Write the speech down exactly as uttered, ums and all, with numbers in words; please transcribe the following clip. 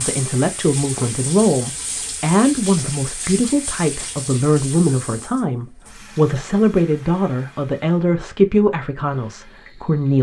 the intellectual movement in Rome, and one of the most beautiful types of the learned women of her time, was the celebrated daughter of the elder Scipio Africanus, Cornelia.